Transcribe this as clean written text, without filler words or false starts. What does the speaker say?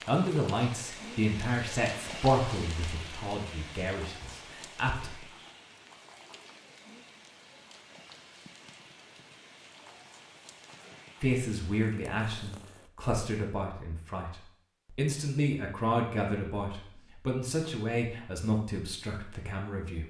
Under the lights, the entire set sparkled with its tawdry garishness, apt faces weirdly ashen clustered about in fright. Instantly a crowd gathered about, but in such a way as not to obstruct the camera view.